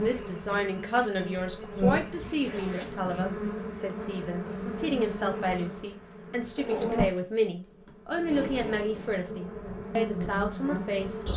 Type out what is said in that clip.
"This designing cousin of yours quite deceived me, Miss Tulliver," said Stephen, seating himself by Lucy, and stooping to play with Minnie, only looking at Maggie furtively. The clouds from her face were